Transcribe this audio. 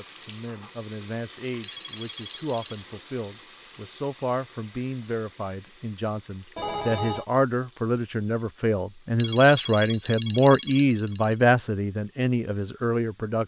to men of an advanced age, which is too often fulfilled, was so far from being verified in Johnson that his ardor for literature never failed, and his last writings had more ease and vivacity than any of his earlier productions.